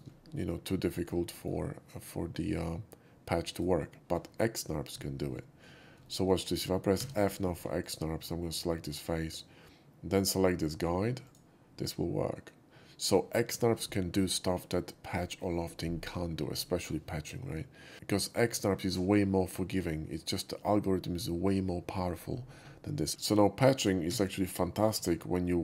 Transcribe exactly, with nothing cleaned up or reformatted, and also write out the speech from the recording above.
you know, too difficult for for the uh, patch to work. But X NURBS can do it. So watch this. If I press F now for X NURBS, I'm going to select this face, then select this guide. This will work. So X NURBS can do stuff that Patch or Lofting can't do, especially patching, right? Because X NURBS is way more forgiving. It's just the algorithm is way more powerful than this. So now patching is actually fantastic when you